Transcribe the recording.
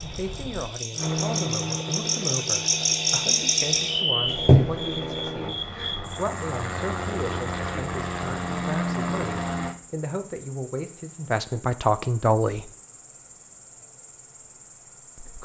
Facing your audience, call them over, look them over. 100 chances to 1 they want you to succeed. Go out there and show Helios what your country's currently perhaps is worth, in the hope that you will waste his investment by talking dully.